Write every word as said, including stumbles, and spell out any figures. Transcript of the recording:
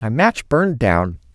My match burned down.